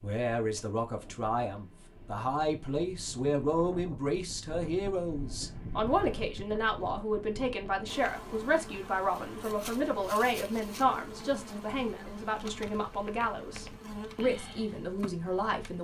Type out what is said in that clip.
Where is the Rock of Triumph, the high place where Rome embraced her heroes? On one occasion, an outlaw who had been taken by the sheriff was rescued by Robin from a formidable array of men-at-arms just as the hangman was about to string him up on the gallows. Risk even of losing her life in the